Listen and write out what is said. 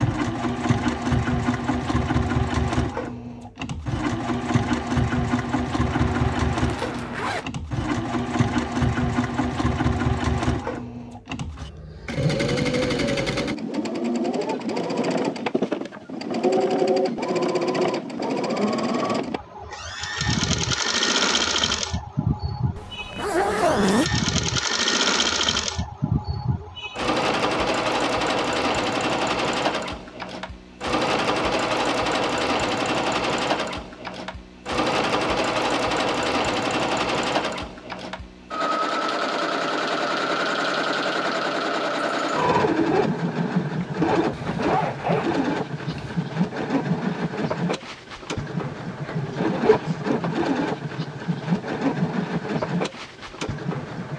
(no speech)